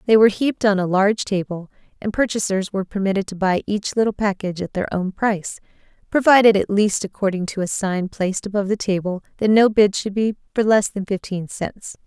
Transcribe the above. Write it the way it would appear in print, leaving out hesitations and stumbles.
They were heaped on a large table, and purchasers were permitted to buy each little package at their own price, provided at least according to a sign placed above the table that no bid should be for less than 15 cents.